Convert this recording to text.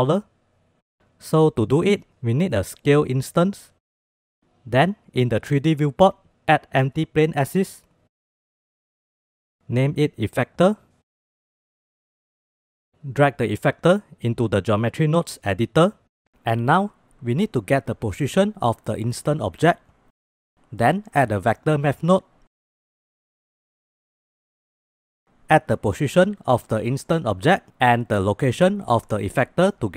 So to do it, we need a scale instance. Then in the 3D viewport, add empty plane axis. Name it effector. Drag the effector into the geometry nodes editor. And now we need to get the position of the instance object. Then add a vector math node. Add the position of the instance object and the location of the effector together.